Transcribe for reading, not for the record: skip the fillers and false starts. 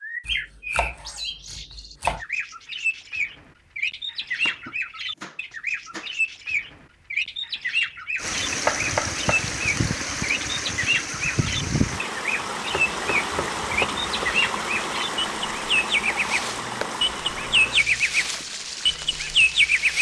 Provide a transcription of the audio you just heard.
(no speech)